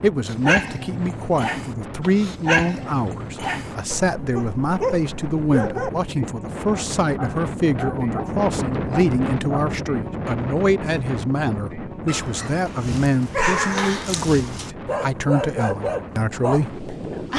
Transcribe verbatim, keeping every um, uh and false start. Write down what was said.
It was enough to keep me quiet for the three long hours. I sat there with my face to the window, watching for the first sight of her figure on the crossing leading into our street, annoyed at his manner, which was that of a man personally aggrieved. I turned to Ellen. Naturally,